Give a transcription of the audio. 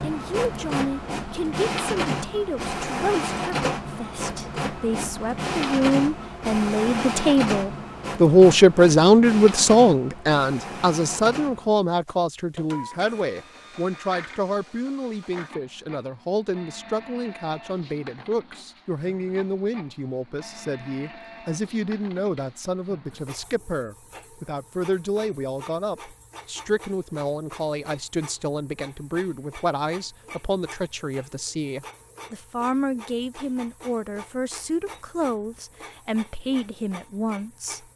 And you, Johnny, can get some potatoes to roast for breakfast. They swept the room and laid the table. The whole ship resounded with song, and as a sudden calm had caused her to lose headway, one tried to harpoon the leaping fish, another halted the struggling catch on baited hooks. "You're hanging in the wind, Eumolpus," said he, "as if you didn't know that son of a bitch of a skipper." Without further delay, we all got up. Stricken with melancholy, I stood still and began to brood, with wet eyes, upon the treachery of the sea. The farmer gave him an order for a suit of clothes, and paid him at once.